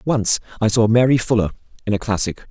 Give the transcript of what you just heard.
Once I saw Mary Fuller in a classic.